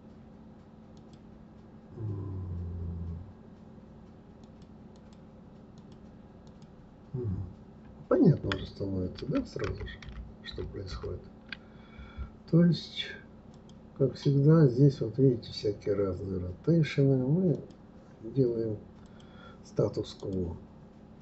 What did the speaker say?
Понятно уже становится, да, сразу же, что происходит. То есть, как всегда, здесь вот видите всякие разные ротейшены. Мы делаем статус-кво.